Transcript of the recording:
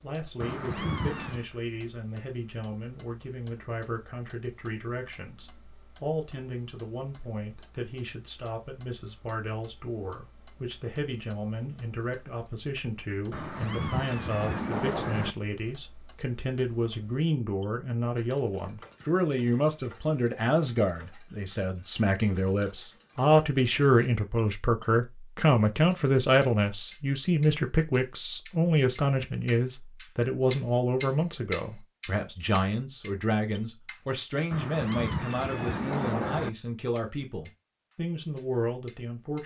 Lastly, the two fit-finish ladies and the heavy gentleman were giving the driver contradictory directions, all tending to the one point that he should stop at Mrs. Bardell's door, which the heavy gentleman, in direct opposition to and defiance of the vixenish ladies, contended was a green door and not a yellow one. "Surely you must have plundered Asgard," they said, smacking their lips. "Ah, to be sure," interposed Perker. "Come, account for this idleness. You see, Mr. Pickwick's only astonishment is, that it wasn't all over months ago." "Perhaps giants, or dragons, or strange men might come out of this inland ice and kill our people." Things in the world that the unfortunate